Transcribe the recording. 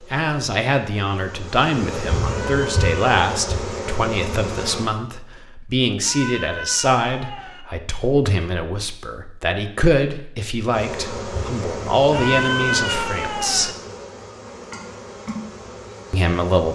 As I had the honor to dine with him on Thursday last, 20th of this month, being seated at his side, I told him in a whisper that he could, if he liked, humble all the enemies of France. Him a little